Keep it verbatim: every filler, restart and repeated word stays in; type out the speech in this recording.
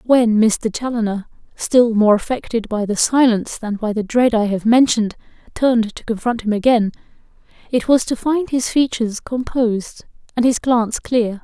When Mister Challoner, still more affected by the silence than by the dread I have mentioned, turned to confront him again, it was to find his features composed and his glance clear.